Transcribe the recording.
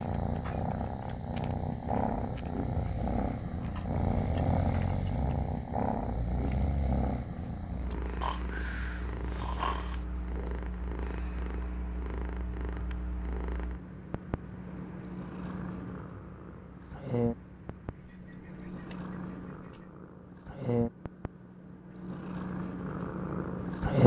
(no speech)